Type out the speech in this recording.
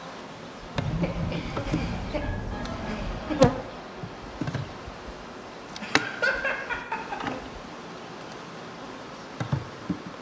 (no speech)